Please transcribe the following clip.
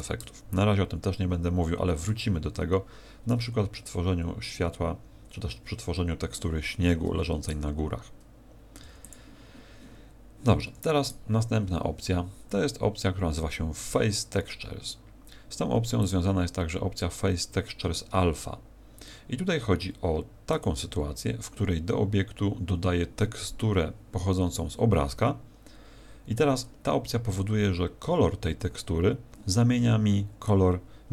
efektów. Na razie o tym też nie będę mówił, ale wrócimy do tego, na przykład przy tworzeniu światła, czy też przy tworzeniu tekstury śniegu leżącej na górach. Dobrze, teraz następna opcja, to jest opcja, która nazywa się Face Textures. Z tą opcją związana jest także opcja Face Textures Alpha. I tutaj chodzi o taką sytuację, w której do obiektu dodaję teksturę pochodzącą z obrazka i teraz ta opcja powoduje, że kolor tej tekstury zamienia mi kolor